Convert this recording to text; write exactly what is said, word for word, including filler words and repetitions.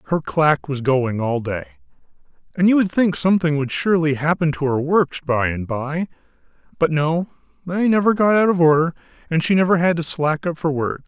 Her clack was going all day, and you would think something would surely happen to her works by and by. But no, they never got out of order, and she never had to slack up for words.